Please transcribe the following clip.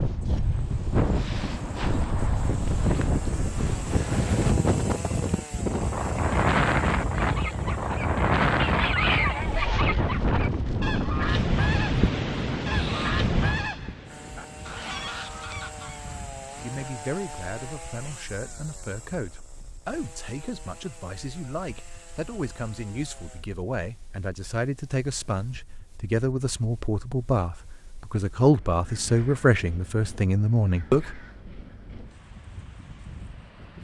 Very glad of a flannel shirt and a fur coat. Oh, take as much advice as you like. That always comes in useful to give away. And I decided to take a sponge together with a small portable bath, because a cold bath is so refreshing the first thing in the morning. Look.